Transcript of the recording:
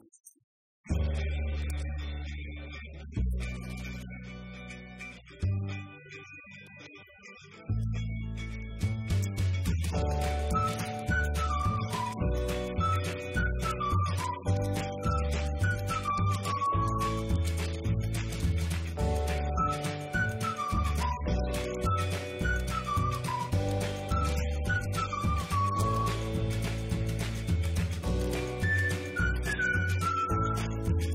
(no speech)